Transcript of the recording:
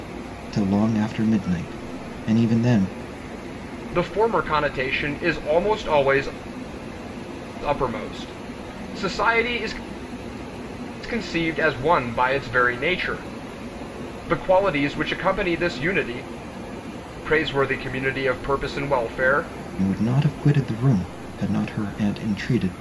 till long after midnight, and even then, the former connotation is almost always uppermost. Society is conceived as one by its very nature. The qualities which accompany this unity, praiseworthy community of purpose and welfare, and would not have quitted the room had not her aunt entreated